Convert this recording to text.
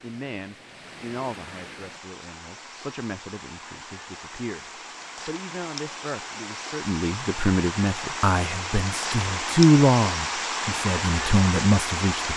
In man, in all the higher terrestrial animals, such a method of increase has disappeared. But even on this earth, it is certainly the primitive method. I have been still too long, he said in a tone that must have reached the